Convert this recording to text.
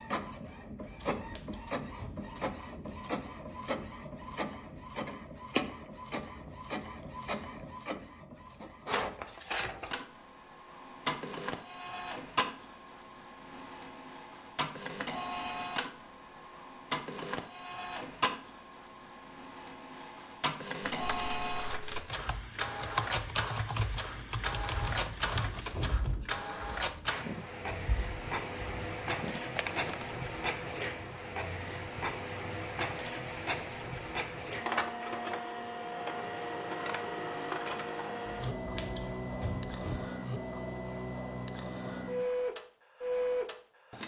(no speech)